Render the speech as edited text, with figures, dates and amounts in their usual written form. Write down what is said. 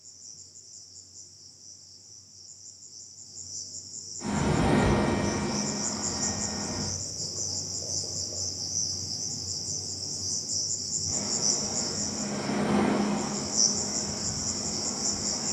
(no speech)